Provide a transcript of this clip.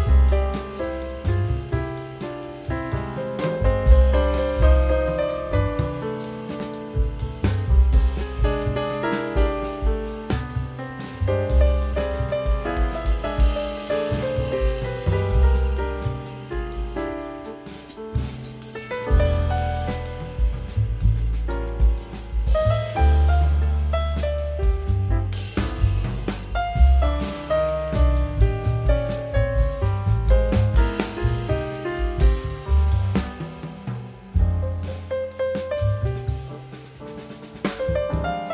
(no speech)